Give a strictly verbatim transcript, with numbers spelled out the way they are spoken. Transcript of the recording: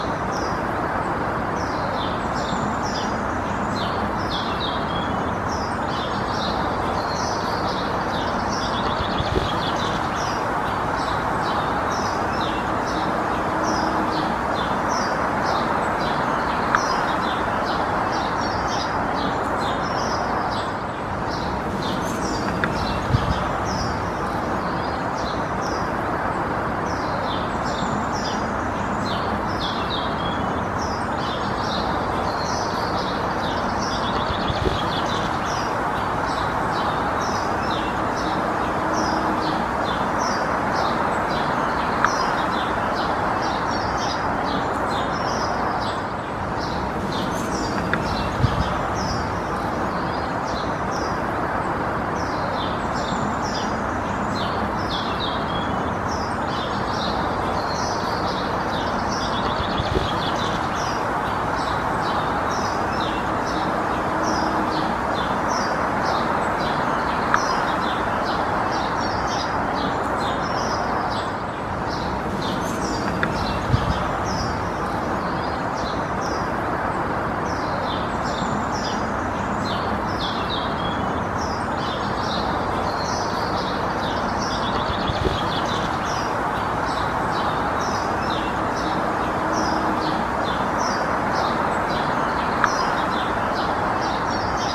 (no speech)